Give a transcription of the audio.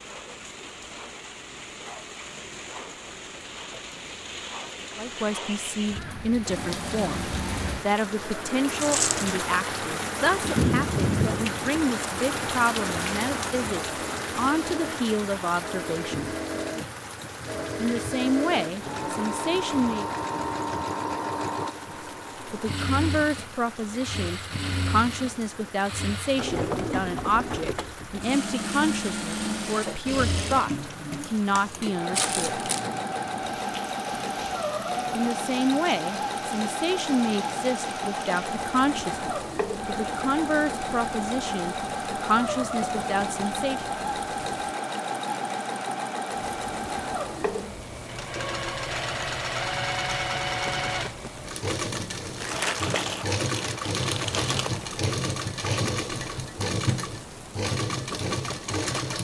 likewise conceived in a different form, that of the potential and the actual. Thus it happens that we bring this big problem of metaphysics onto the field of observation. In the same way, sensation may... But the converse proposition, consciousness without sensation, without an object, an empty consciousness, or a pure thought, cannot be understood. In the same way, sensation may exist without the consciousness, but the converse proposition, consciousness without sensation,